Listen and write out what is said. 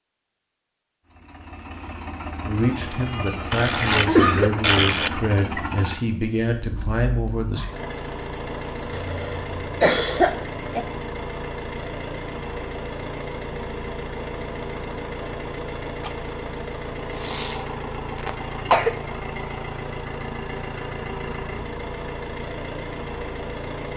reached him the cracking of the murderer's tread as he began to climb over the